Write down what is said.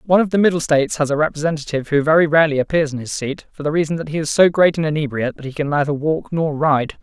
One of the Middle States has a representative who very rarely appears in his seat, for the reason that he is so great an inebriate that he can neither walk nor ride.